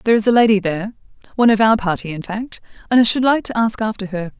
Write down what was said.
There's a lady there, one of our party in fact, and I should like to ask after her.